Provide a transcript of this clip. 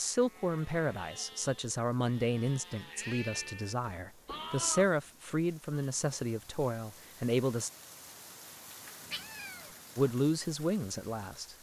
silkworm paradise, such as our mundane instincts lead us to desire. The seraph, freed from the necessity of toil and able to would lose his wings at last.